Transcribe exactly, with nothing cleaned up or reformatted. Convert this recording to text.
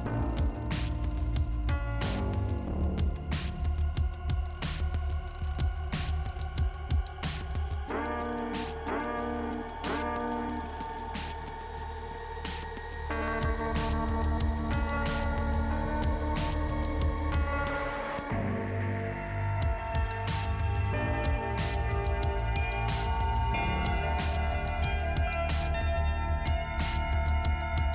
(no speech)